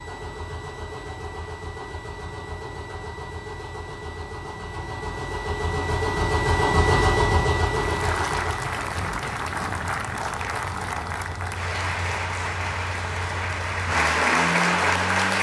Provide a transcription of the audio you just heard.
(no speech)